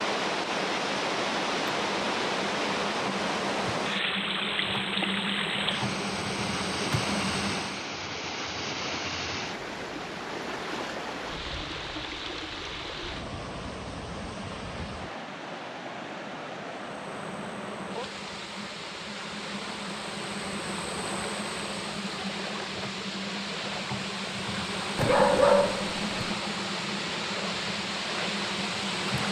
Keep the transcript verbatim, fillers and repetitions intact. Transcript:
(no speech)